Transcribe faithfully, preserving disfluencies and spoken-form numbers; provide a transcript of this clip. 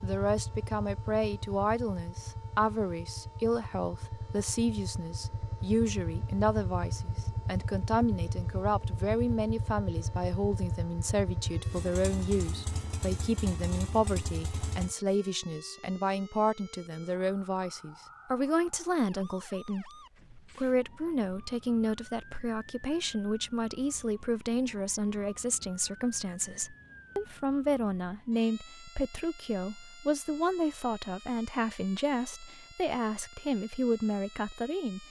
The rest become a prey to idleness, avarice, ill health, lasciviousness, usury, and other vices, and contaminate and corrupt very many families by holding them in servitude for their own use, by keeping them in poverty and slavishness, and by imparting to them their own vices. "Are we going to land, Uncle Phaeton?" queried Bruno, taking note of that preoccupation which might easily prove dangerous under existing circumstances. From Verona, named Petruchio, was the one they thought of, and half in jest, they asked him if he would marry Catherine,